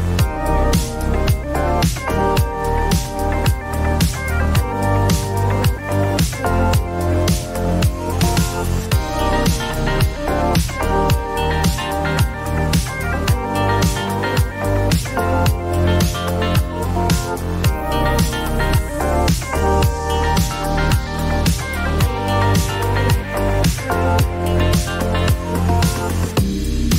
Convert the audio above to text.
(no speech)